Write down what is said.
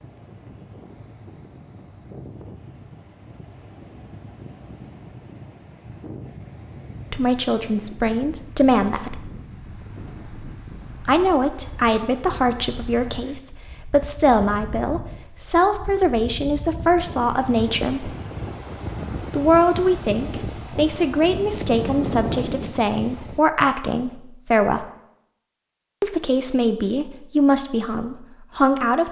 Do my children's brains demand that? I know it. I admit the hardship of your case. But still, my Bill, self-preservation is the first law of nature. The world, we think, makes a great mistake on the subject of saying, or acting, farewell. As the case may be, you must be hung out of